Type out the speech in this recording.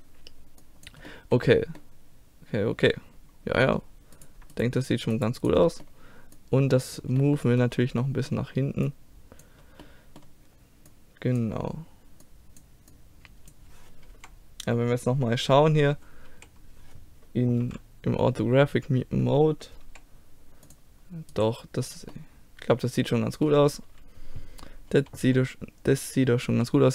Okay. Ja. Ich denke, das sieht schon ganz gut aus. Und das moven wir natürlich noch ein bisschen nach hinten. Genau. Ja, wenn wir jetzt nochmal schauen hier im Orthographic Mode. Doch, ich glaube, das sieht schon ganz gut aus. Das sieht doch schon ganz gut aus.